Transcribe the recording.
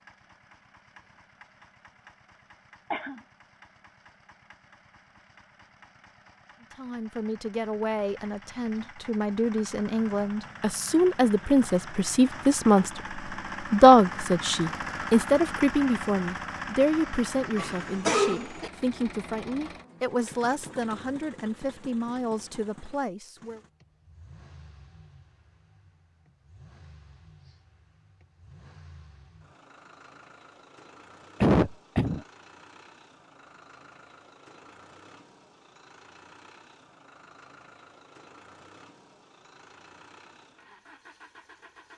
Time for me to get away and attend to my duties in England. As soon as the princess perceived this monster, "Dog," said she, "instead of creeping before me, dare you present yourself in this shape, thinking to frighten me?" It was less than 150 miles to the place where...